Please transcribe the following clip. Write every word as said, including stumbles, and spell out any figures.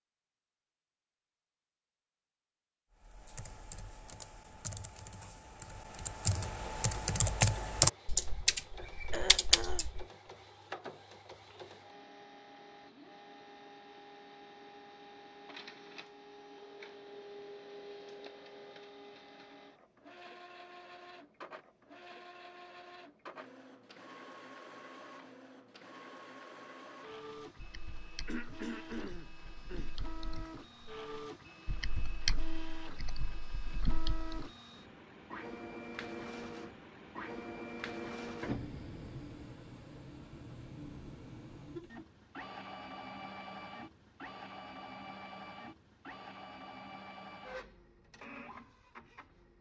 (no speech)